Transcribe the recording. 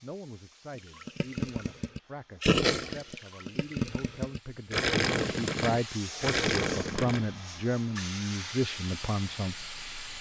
No one was excited, even when a fracas on the steps of a leading hotel in Piccadilly he tried to horsewhip a prominent German musician upon some